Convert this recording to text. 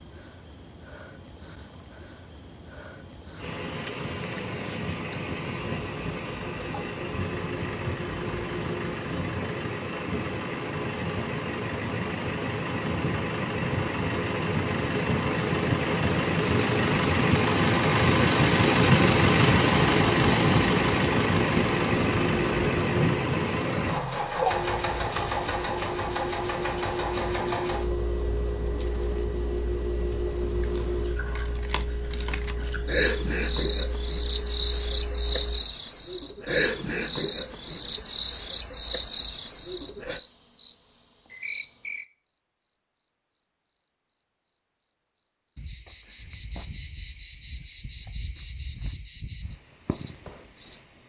(no speech)